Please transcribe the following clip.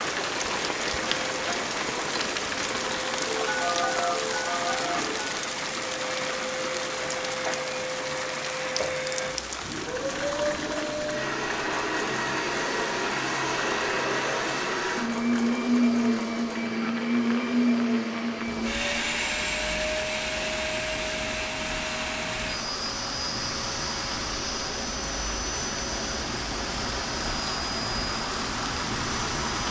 (no speech)